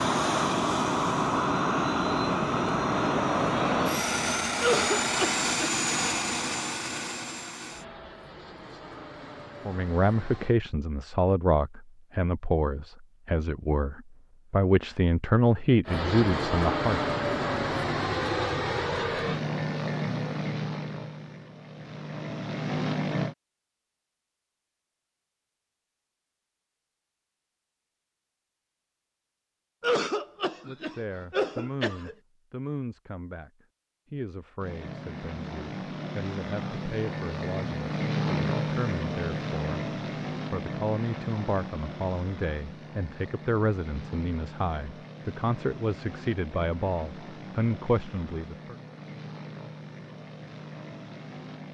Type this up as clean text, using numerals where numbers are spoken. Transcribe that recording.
Forming ramifications in the solid rock and the pores, as it were, by which the internal heat exuded from the heart. Look there, the moon. The moon's come back. He is afraid, said Ben-Zoof, that he will have to pay for his lodging. He determined, therefore, for the colony to embark on the following day, and take up their residence in Nima's High. The concert was succeeded by a ball, unquestionably the first.